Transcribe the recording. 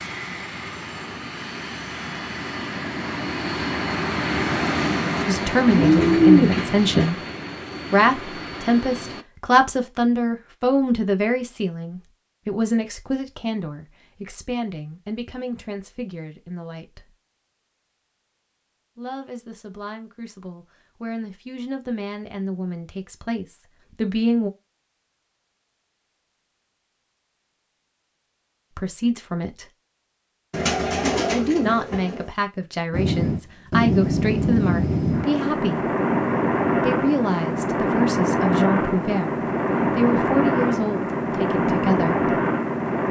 was terminated in mid-ascension. Wrath, tempest, claps of thunder, foam to the very ceiling. It was an exquisite candor, expanding and becoming transfigured in the light. Love is the sublime crucible wherein the fusion of the man and the woman takes place, the being proceeds from it. I do not make a pack of gyrations. I go straight to the mark. Be happy. They realized the verses of Jean Prouvaire. They were 40 years old, taken together.